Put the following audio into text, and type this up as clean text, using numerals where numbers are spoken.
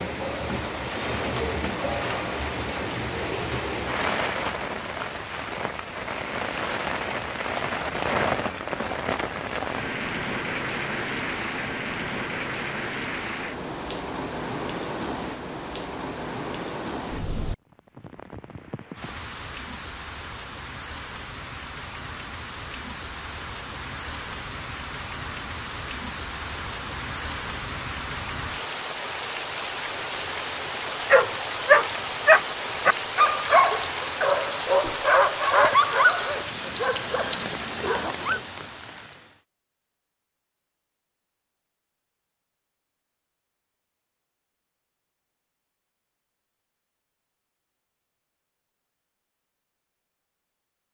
(no speech)